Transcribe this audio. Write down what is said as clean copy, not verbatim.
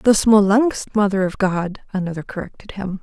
The smallest Mother of God, another corrected him.